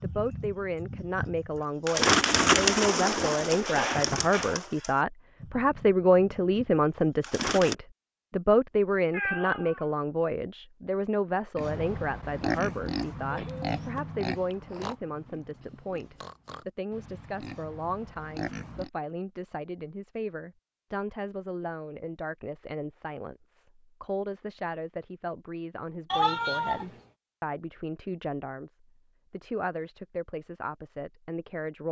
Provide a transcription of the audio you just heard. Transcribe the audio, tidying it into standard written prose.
The boat they were in could not make a long voyage. There was no vessel at anchor outside the harbor, he thought. Perhaps they were going to leave him on some distant point. The boat they were in could not make a long voyage. There was no vessel at anchor outside the harbor, he thought. Perhaps they were going to leave him on some distant point. The thing was discussed for a long time, but finally decided in his favor. Dantès was alone in darkness and in silence, cold as the shadows that he felt breathe on his burning forehead. Between two gendarmes. The two others took their places opposite, and the carriage rolled